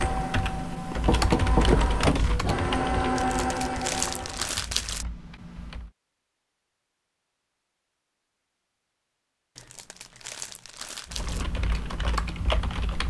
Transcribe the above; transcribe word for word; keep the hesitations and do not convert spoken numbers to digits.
(no speech)